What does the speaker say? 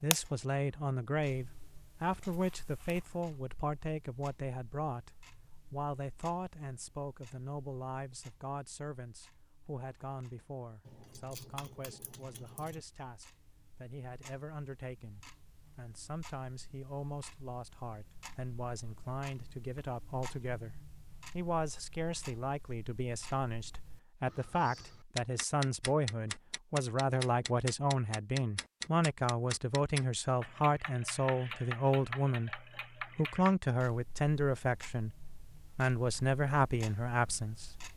This was laid on the grave, after which the faithful would partake of what they had brought, while they thought and spoke of the noble lives of God's servants who had gone before. Self-conquest was the hardest task that he had ever undertaken, and sometimes he almost lost heart, and was inclined to give it up altogether. He was scarcely likely to be astonished at the fact that his son's boyhood was rather like what his own had been. Monica was devoting herself heart and soul to the old woman, who clung to her with tender affection, and was never happy in her absence.